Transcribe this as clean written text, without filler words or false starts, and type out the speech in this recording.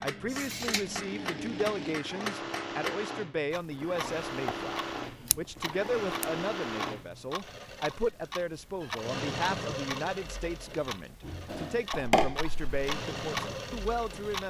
I previously received the 2 delegations at Oyster Bay on the USS Mayflower, which together with another naval vessel, I put at their disposal on behalf of the United States government to take them from Oyster Bay to Portsmouth. Too well to remember.